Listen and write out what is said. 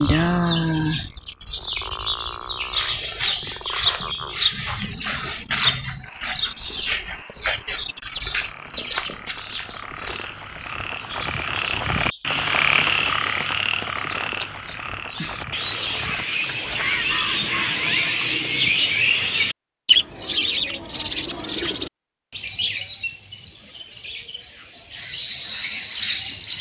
(no speech)